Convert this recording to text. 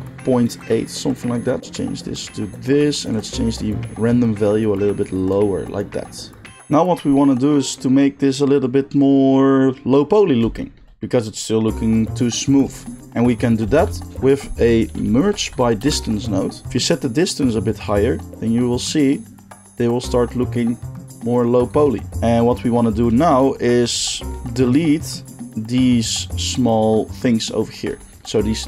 0.8, something like that. Let's change this to this, and let's change the random value a little bit lower, like that. Now what we want to do is to make this a little bit more low poly looking, because it's still looking too smooth. And we can do that with a merge by distance node. If you set the distance a bit higher, then you will see they will start looking more low poly. And what we want to do now is delete these small things over here. So these